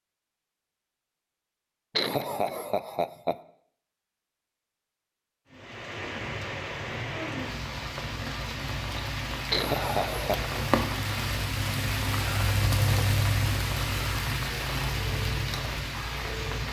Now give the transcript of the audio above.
(no speech)